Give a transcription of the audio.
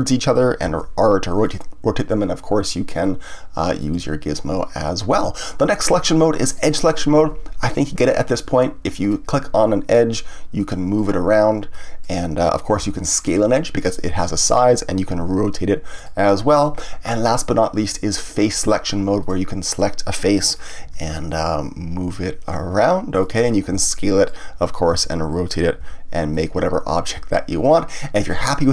each other and R to rotate them, and of course you can use your gizmo as well. The next selection mode is edge selection mode. I think you get it at this point. If you click on an edge, you can move it around, and of course you can scale an edge because it has a size, and you can rotate it as well. And last but not least is face selection mode, where you can select a face and move it around, okay, and you can scale it, of course, and rotate it and make whatever object that you want. And if you're happy with